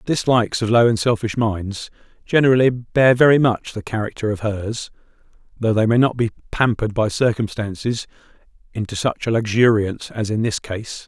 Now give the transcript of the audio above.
Dislikes of low and selfish minds generally bear very much the character of hers, though they may not be pampered by circumstances into such a luxuriance as in this case.